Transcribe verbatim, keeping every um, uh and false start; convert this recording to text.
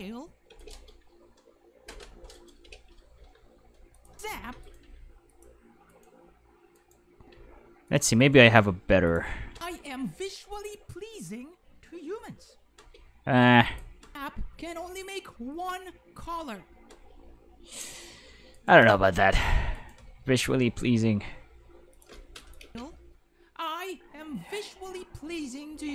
Tail. Zap. Let's see, maybe I have a better... I am visually pleasing to humans. Uh... App can only make one color. I don't know about that. Visually pleasing. I am visually pleasing to